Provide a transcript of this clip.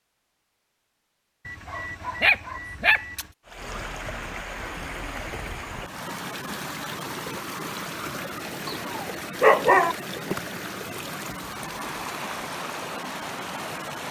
(no speech)